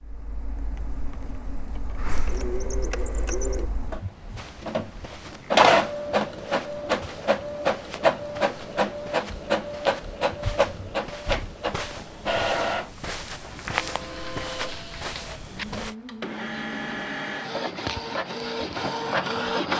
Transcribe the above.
(no speech)